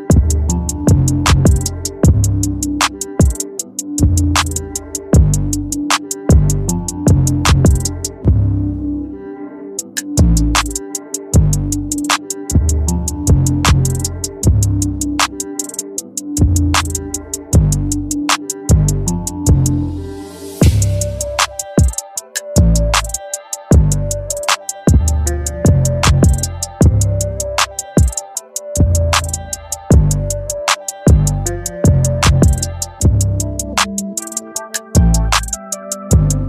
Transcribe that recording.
(no speech)